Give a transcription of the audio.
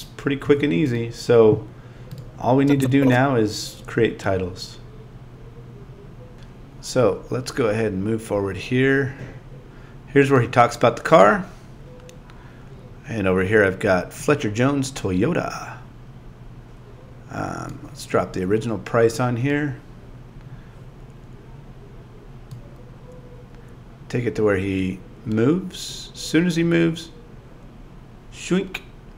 It's pretty quick and easy. So all we need to do now is create titles. So let's go ahead and move forward here. Here's where he talks about the car. And over here I've got Fletcher Jones Toyota. Let's drop the original price on here. Take it to where he moves. As soon as he moves, shwink,